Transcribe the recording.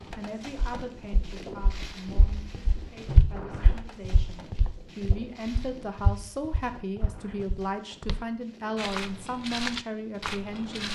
and every other painful part of the morning dissipated by this conversation. We re-entered the house so happy as to be obliged to find an alloy in some momentary apprehension